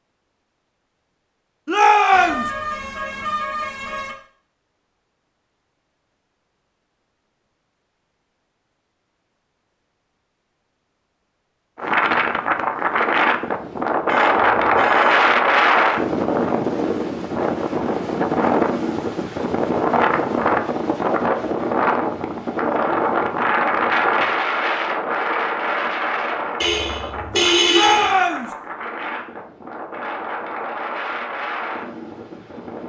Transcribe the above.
Lose!